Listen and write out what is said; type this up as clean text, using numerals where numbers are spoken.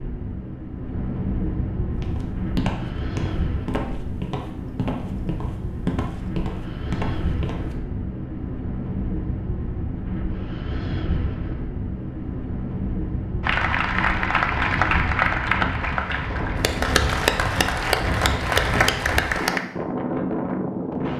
(no speech)